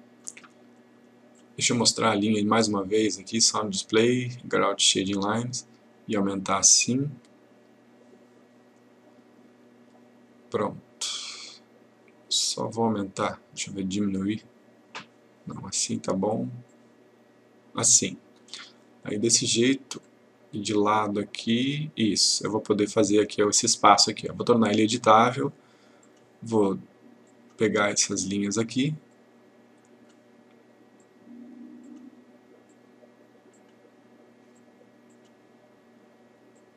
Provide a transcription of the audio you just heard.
Deixa eu mostrar a linha mais uma vez aqui, Sound Display, Grout Shading Lines, e aumentar assim. Pronto. Só vou aumentar, deixa eu ver, diminuir. Não, assim tá bom. Assim. Aí desse jeito, e de lado aqui, isso. Eu vou poder fazer aqui esse espaço aqui. Eu vou tornar ele editável. Vou pegar essas linhas aqui.